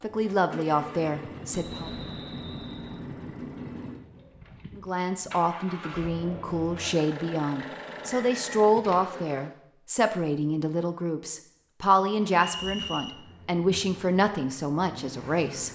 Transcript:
Perfectly lovely off there, said Paul. Glance off into the green, cool shade beyond. So they strolled off there, separating into little groups, Polly and Jasper in front, and wishing for nothing so much as a race.